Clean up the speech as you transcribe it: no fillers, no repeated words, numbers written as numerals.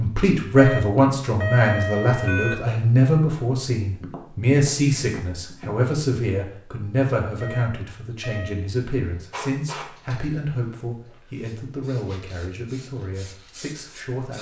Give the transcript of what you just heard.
Complete wreck of a once strong man as the latter looked I have never before seen. Mere seasickness, however severe, could never have accounted for the change in his appearance, since, happy and hopeful, he entered the railway carriage at Victoria 6 short hours